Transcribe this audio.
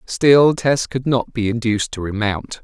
Still, Tess could not be induced to remount.